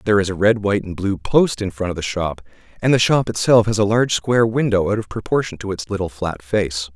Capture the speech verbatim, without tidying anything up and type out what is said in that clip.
There is a red, white, and blue post in front of the shop, and the shop itself has a large square window out of proportion to its little flat face.